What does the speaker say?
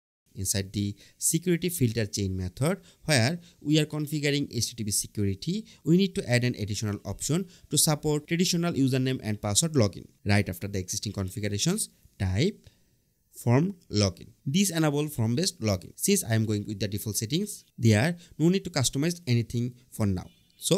inside the security filter chain method where we are configuring HTTP security, we need to add an additional option to support traditional username and password login. Right after the existing configurations, type form login. This enable form-based login. Since I am going with the default settings, there no need to customize anything for now. So